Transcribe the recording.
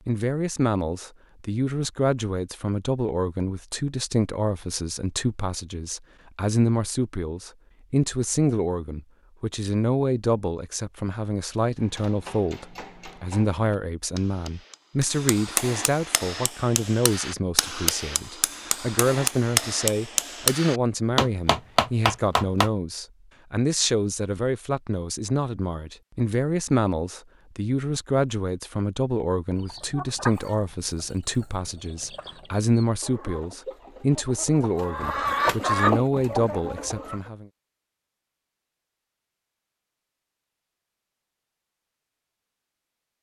In various mammals, the uterus graduates from a double organ with 2 distinct orifices and 2 passages, as in the marsupials, into a single organ, which is in no way double except from having a slight internal fold, as in the higher apes and man. Mr. Reed feels doubtful what kind of nose is most appreciated. A girl has been heard to say, "I do not want to marry him, he has got no nose." And this shows that a very flat nose is not admired. In various mammals, the uterus graduates from a double organ with 2 distinct orifices and 2 passages, as in the marsupials, into a single organ, which is in no way double except from having